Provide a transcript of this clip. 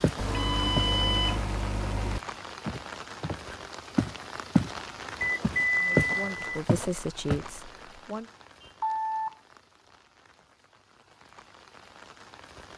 Wonderful. This is the cheats.